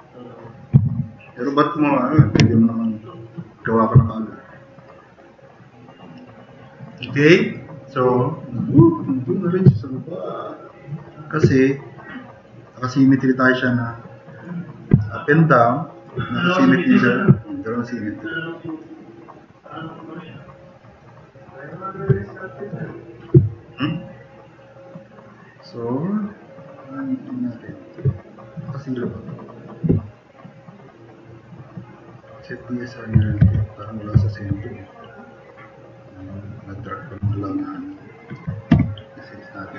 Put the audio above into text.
Pero ba't mo, pwede mo naman gawa ka na kagad. Okay? So, nandun na rin siya sa baba. Kasi, nakasymmetry tayo siya na up and down. Nakasymmetry siya. Dalawang symmetry. So, ano natin? Nakasilo ba? Set DSR nila. Parang wala sa sentro. Nag-drag pa lang lang. Kasi natin.